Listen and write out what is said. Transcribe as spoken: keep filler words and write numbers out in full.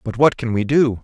But what can we do?